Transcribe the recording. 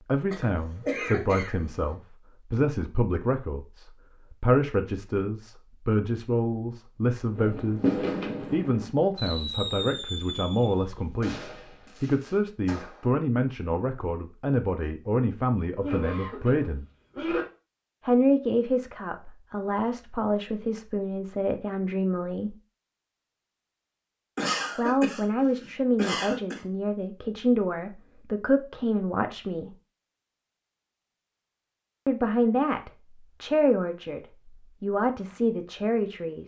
Every town, said Bright to himself, possesses public records, parish registers, burgess rolls, lists of voters. Even small towns have directories which are more or less complete. He could search these for any mention or record of anybody or any family of the name of Braden. Henry gave his cup a last polish with his spoon and set it down dreamily. Well, when I was trimming the edges near the kitchen door, the cook came and watched me. Behind that cherry orchard. You ought to see the cherry trees.